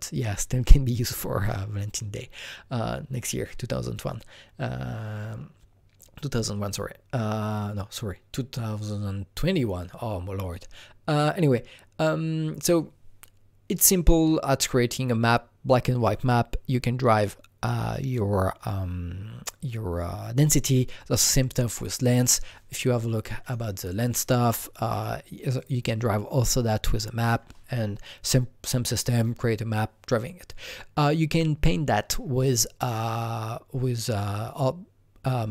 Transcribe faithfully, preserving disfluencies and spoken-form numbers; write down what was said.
yeah, STEM can be used for uh, Valentine's Day uh, next year, two thousand one. Um, two thousand one, sorry. Uh, no, sorry, two thousand twenty-one. Oh my lord. Uh, anyway, um, so it's simple at creating a map, black and white map. You can drive uh, your um, your uh, density. The same stuff with lens. If you have a look about the lens stuff, uh, you can drive also that with a map, and same, same system, create a map, driving it. Uh, you can paint that with uh, with uh, all, um,